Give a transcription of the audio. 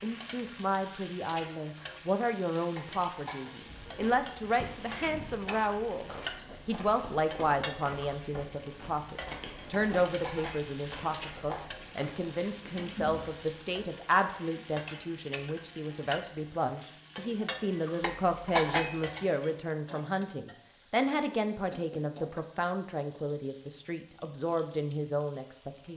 In sooth, my pretty idler, what are your own proper duties, unless to write to the handsome Raoul? He dwelt likewise upon the emptiness of his pockets, turned over the papers in his pocket-book, and convinced himself of the state of absolute destitution in which he was about to be plunged. He had seen the little cortege of Monsieur return from hunting, then had again partaken of the profound tranquillity of the street, absorbed in his own expectations.